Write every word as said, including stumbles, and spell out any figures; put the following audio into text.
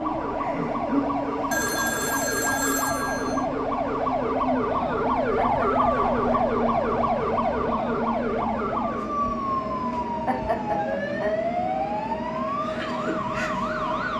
(no speech)